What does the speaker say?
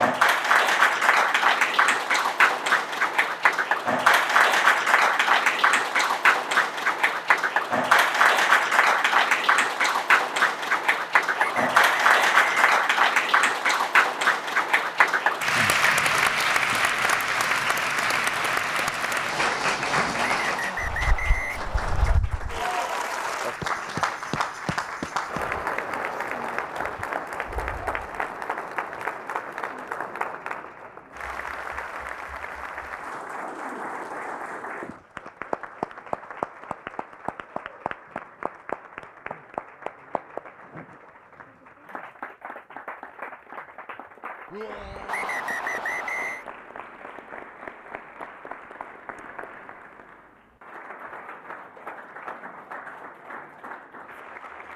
(no speech)